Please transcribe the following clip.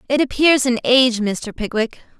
It appears in age, Mr. Pickwick.